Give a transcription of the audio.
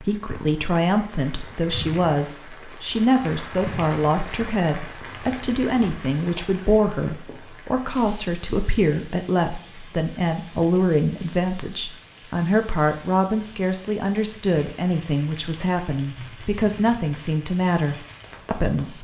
Secretly triumphant though she was, she never so far lost her head as to do anything which would bore her, or cause her to appear at less than an alluring advantage. On her part, Robin scarcely understood anything which was happening, because nothing seemed to matter. Happens.